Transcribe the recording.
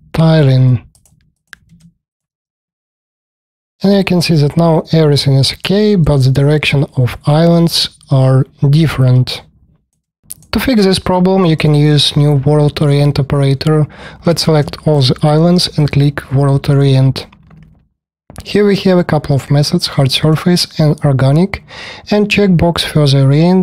tiling. And you can see that now everything is okay, but the direction of islands are different. To fix this problem, you can use new world orient operator. Let's select all the islands and click world orient. Here we have a couple of methods, hard surface and organic, and checkbox further orient